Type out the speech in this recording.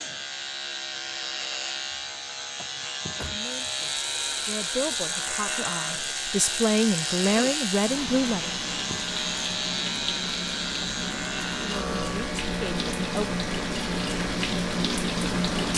Where a billboard had caught her eye, displaying in glaring red and blue letters.